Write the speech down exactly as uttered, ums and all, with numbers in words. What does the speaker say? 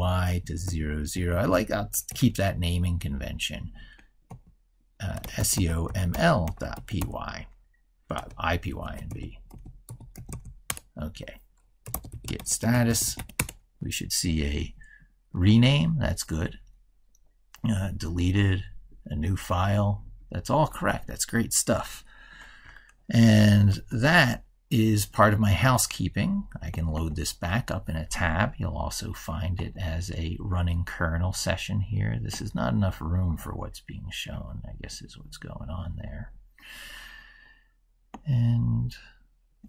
y to zero, zero. I like I'll keep that naming convention. Uh, SEOML.py, but I P Y N B. Okay, get status. We should see a rename. That's good. Uh, deleted, a new file. That's all correct. That's great stuff. And that is part of my housekeeping. I can load this back up in a tab. You'll also find it as a running kernel session here. This is not enough room for what's being shown, I guess is what's going on there. And